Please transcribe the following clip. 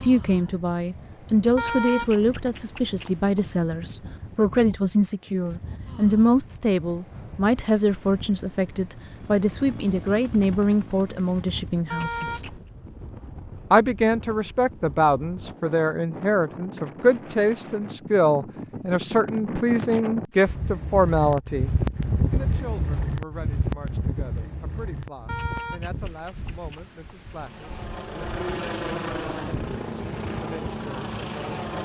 Few came to buy, and those who did were looked at suspiciously by the sellers, for credit was insecure, and the most stable might have their fortunes affected by the sweep in the great neighboring port among the shipping houses. I began to respect the Bowdens for their inheritance of good taste and skill and a certain pleasing gift of formality. The children were ready to march together, a pretty plot, and at the last moment Mrs. Blackett